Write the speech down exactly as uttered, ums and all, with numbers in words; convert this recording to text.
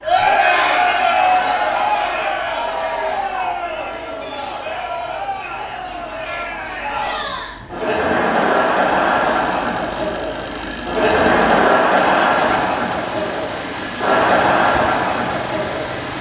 (no speech)